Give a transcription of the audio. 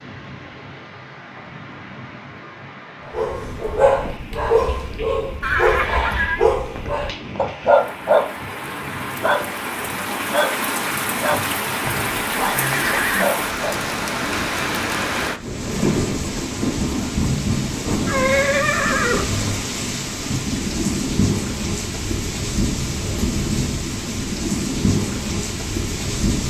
(no speech)